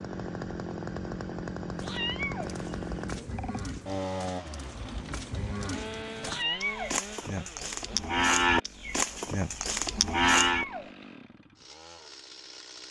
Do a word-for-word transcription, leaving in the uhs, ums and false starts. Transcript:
Yeah. Yeah.